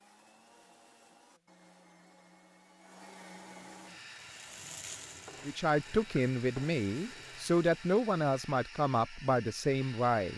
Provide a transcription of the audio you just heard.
which I took in with me so that no one else might come up by the same way.